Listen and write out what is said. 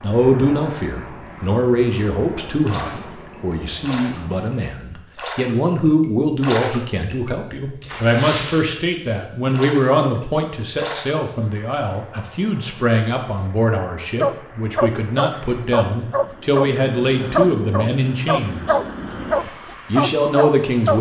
Oh, do not fear, nor raise your hopes too high, for you see but a man, yet one who will do all he can to help you. But I must first state that, when we were on the point to set sail from the isle, a feud sprang up on board our ship, which we could not put down till we had laid 2 of the men in chains. You shall know the king's